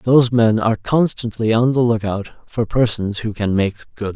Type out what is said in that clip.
Those men are constantly on the lookout for persons who can make good